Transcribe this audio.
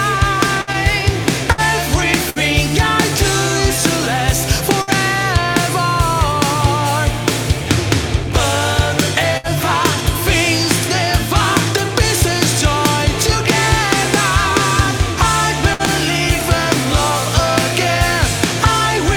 (no speech)